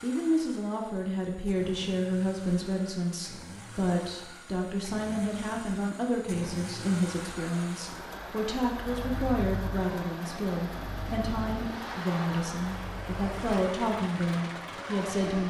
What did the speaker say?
Even Mrs. Lawford had appeared to share her husband's reticence, but Dr. Simon had happened on other cases in his experience, where tact was required rather than skill, and time, then medicine. With that fellow talking there, he had said to